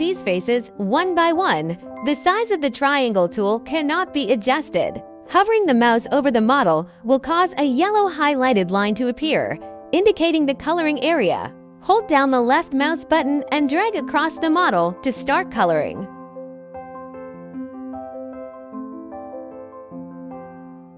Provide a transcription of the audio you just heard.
these faces one by one. The size of the triangle tool cannot be adjusted. Hovering the mouse over the model will cause a yellow highlighted line to appear, indicating the coloring area. Hold down the left mouse button and drag across the model to start coloring.